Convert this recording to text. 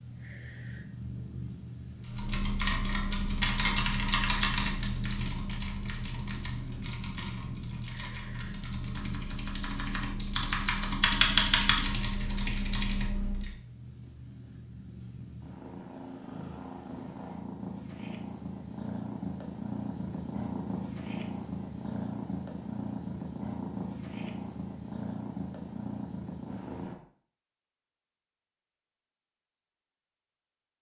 (no speech)